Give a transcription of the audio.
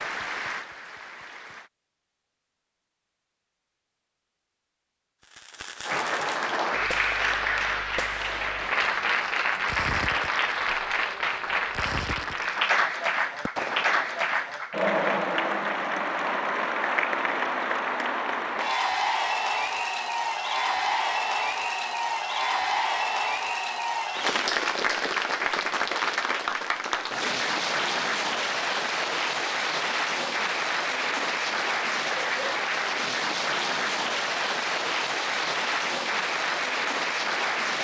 (no speech)